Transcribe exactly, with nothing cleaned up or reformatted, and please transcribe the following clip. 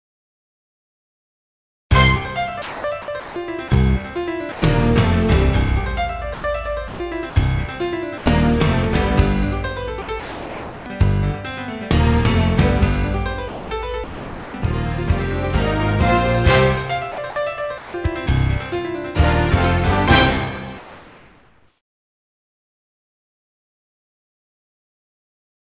(no speech)